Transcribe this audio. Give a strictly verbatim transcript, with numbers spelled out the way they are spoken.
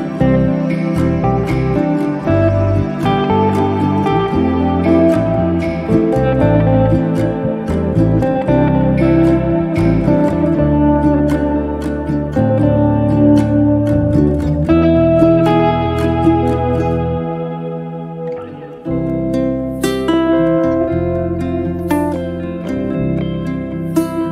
(no speech)